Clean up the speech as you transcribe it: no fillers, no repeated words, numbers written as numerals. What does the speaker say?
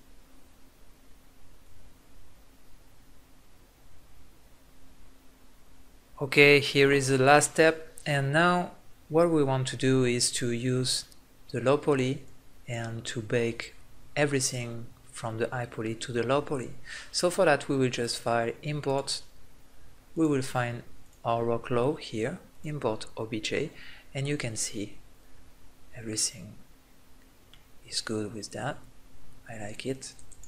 Okay, here is the last step, and now what we want to do is to use the low poly and to bake everything from the high poly to the low poly. So for that we will just file import, we will find our rock low here, import obj, and you can see everything is good with that. I like it.